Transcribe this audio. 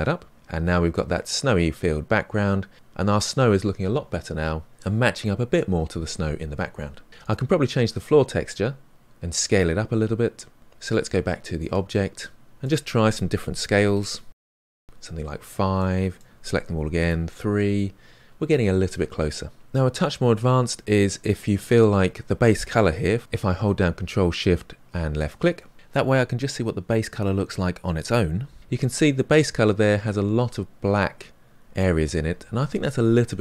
up, and now we've got that snowy field background, and our snow is looking a lot better now and matching up a bit more to the snow in the background. I can probably change the floor texture and scale it up a little bit. So let's go back to the object and just try some different scales. Something like 5, select them all again, 3. We're getting a little bit closer. Now a touch more advanced is if you feel like the base color here, if I hold down Control Shift and left click, that way I can just see what the base color looks like on its own. You can see the base color there has a lot of black areas in it, and I think that's a little bit